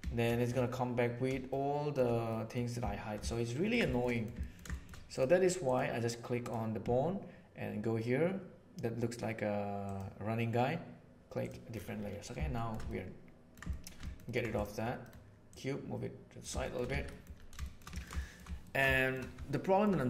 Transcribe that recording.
then it's gonna come back with all the things that I hide. So it's really annoying. So that is why I just click on the bone and go here. That looks like a running guy. Click different layers. Okay, now we're get rid of that cube, move it to the side a little bit. And the problem that I'm